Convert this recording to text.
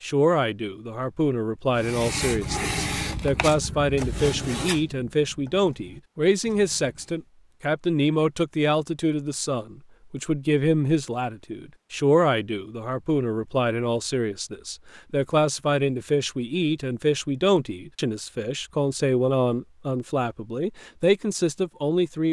"Sure I do," the harpooner replied in all seriousness. "They're classified into fish we eat and fish we don't eat." Raising his sextant, Captain Nemo took the altitude of the sun, which would give him his latitude. "Sure I do," the harpooner replied in all seriousness. "They're classified into fish we eat and fish we don't eat. Fish," Conseil went on unflappably, "they consist of only 3